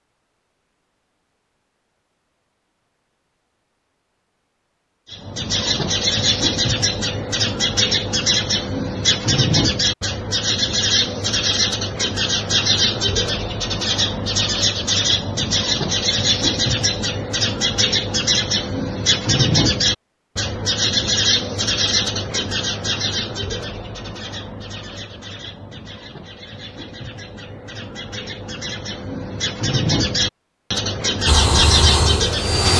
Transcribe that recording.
(no speech)